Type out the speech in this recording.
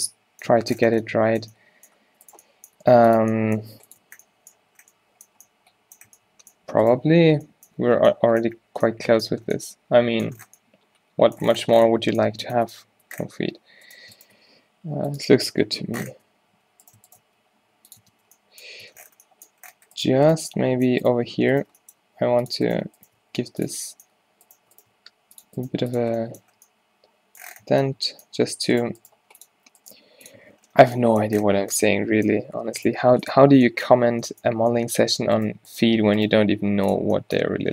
try to get it right. Probably we're already quite close with this. I mean, what much more would you like to have from feed? It looks good to me. Just maybe over here I want to give this a bit of a dent, just to... I have no idea what I'm saying, really, honestly. How do you comment a modeling session on feed when you don't even know what they're really